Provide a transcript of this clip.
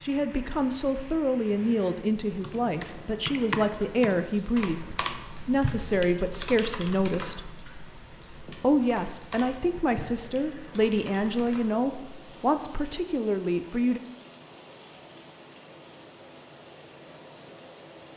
She had become so thoroughly annealed into his life that she was like the air he breathed, necessary but scarcely noticed. Oh yes, and I think my sister, Lady Angela, you know, wants particularly for you to